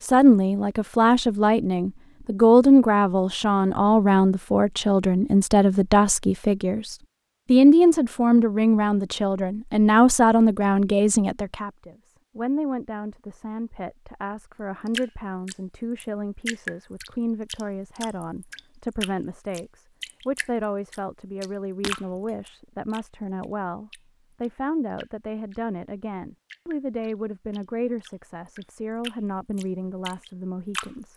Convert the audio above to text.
Suddenly, like a flash of lightning, the golden gravel shone all round the 4 children instead of the dusky figures. The Indians had formed a ring round the children, and now sat on the ground gazing at their captives. When they went down to the sand pit to ask for 100 pounds and 2 shilling pieces with Queen Victoria's head on, to prevent mistakes, which they'd always felt to be a really reasonable wish that must turn out well, they found out that they had done it again. Probably the day would have been a greater success if Cyril had not been reading The Last of the Mohicans.